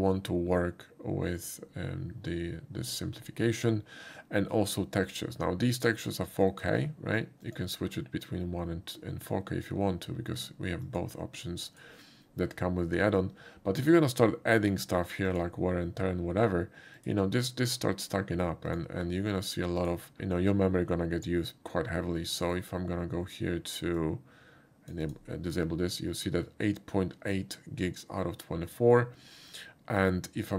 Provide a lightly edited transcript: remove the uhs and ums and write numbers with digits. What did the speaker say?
want to work with the simplification and also textures. Now these textures are 4K, right? You can switch it between 1 and 4K if you want to, because we have both options that come with the add-on. But if you're gonna start adding stuff here like wear and tear and whatever, you know, this starts stacking up, and you're gonna see a lot of, you know, your memory gonna get used quite heavily. So if I'm gonna go here to disable this, you'll see that 8.8 gigs out of 24. And if I'm